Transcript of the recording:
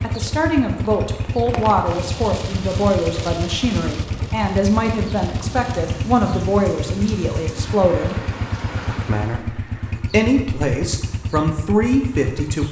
At the starting of the boat, cold water was forced into the boilers by the machinery, and, as might have been expected, one of the boilers immediately exploded. Manor? Any place from 350 to